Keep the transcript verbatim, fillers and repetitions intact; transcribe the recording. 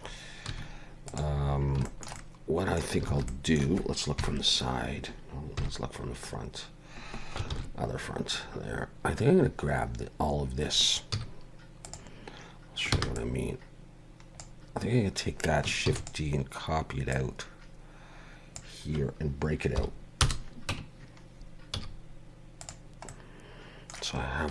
Um, what I think I'll do, let's look from the side. Let's look from the front. Other front there. I think I'm going to grab the, all of this. I'll show you what I mean. I think I'm going to take that Shift D and copy it out here and break it out. So I have